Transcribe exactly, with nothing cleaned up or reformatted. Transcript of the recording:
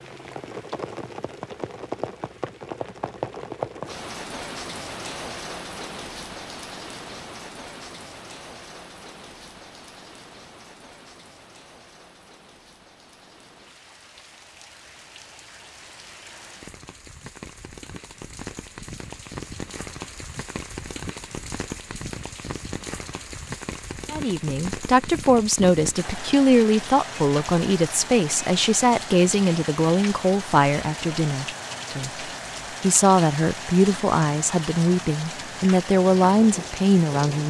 That evening, Doctor Forbes noticed a peculiarly thoughtful look on Edith's face as she sat gazing into the glowing coal fire after dinner. He saw that her beautiful eyes had been weeping, and that there were lines of pain around her